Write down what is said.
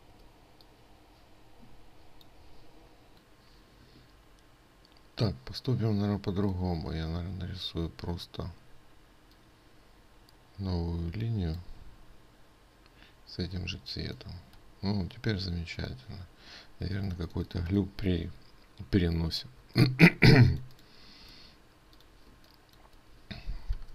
Так, поступим, наверное, по-другому. Я, наверное, нарисую просто новую линию с этим же цветом. Ну, теперь замечательно. Наверное, какой-то глюк при переносе.